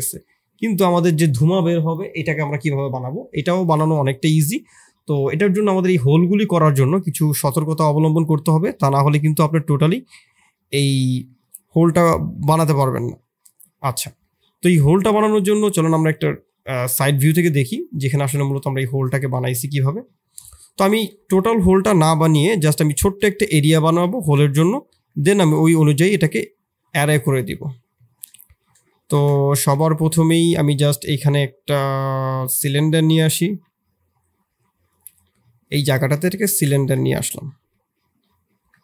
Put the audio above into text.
কিন্তু আমাদের যে ধোঁয়া বের হবে এটাকে আমরা কিভাবে বানাবো, এটাও বানানো অনেকটা ইজি। তো এটার জন্য আমাদের এই হোলগুলি করার জন্য কিছু সতর্কতা অবলম্বন করতে হবে, তা না হলে কিন্তু আপনি টোটালি এই হোলটা বানাতে পারবেন না। আচ্ছা, তো এই হোলটা বানানোর জন্য চলুন আমরা একটা সাইড ভিউ থেকে দেখি, যেখানে আসলে মূলত আমরা এই হোলটাকে বানাইছি কিভাবে। তো আমি টোটাল হোলটা না বানিয়ে জাস্ট আমি ছোট্ট একটা এরিয়া বানাবো হোলের জন্য, দেন আমি ওই অনুযায়ী এটাকে অ্যারে করে দিব। তো সবার প্রথমেই আমি জাস্ট এইখানে একটা সিলিন্ডার নিয়ে আসি, এই জায়গাটাতে এটাকে সিলিন্ডার নিয়ে আসলাম।